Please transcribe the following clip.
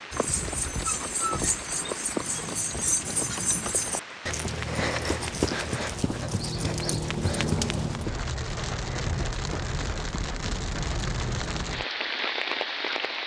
(no speech)